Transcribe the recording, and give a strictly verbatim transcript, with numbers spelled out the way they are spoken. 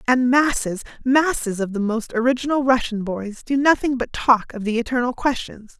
And masses, masses of the most original Russian boys do nothing but talk of the eternal questions.